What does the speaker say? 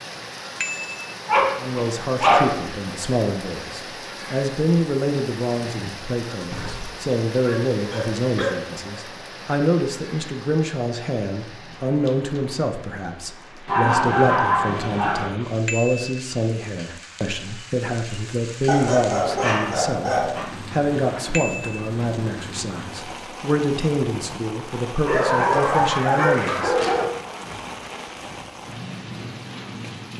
Hemingway's harsh treatment of the smaller boys. As Binney related the wrongs of his playfellows, saying very little of his own grievances, I noticed that Mr. Grimshaw's hand, unknown to himself perhaps, rested lightly from time to time on Wallace's sunny hair. It happened that Binney Wallace and myself, having got swamped in our Latin exercise, were detained in school for the purpose of refreshing our memories.